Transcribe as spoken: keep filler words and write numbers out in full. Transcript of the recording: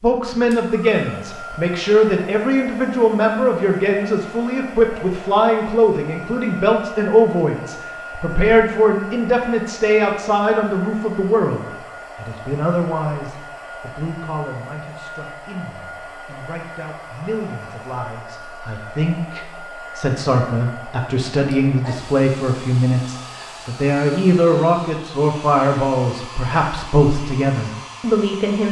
Spokesmen of the Gens, make sure that every individual member of your Gens is fully equipped with flying clothing, including belts and ovoids, prepared for an indefinite stay outside on the roof of the world. Had it been otherwise, the blue collar might have struck inward and wiped out millions of lives. I think, said Sarka, after studying the display for a few minutes, that they are either rockets or fireballs, perhaps both together. Belief in him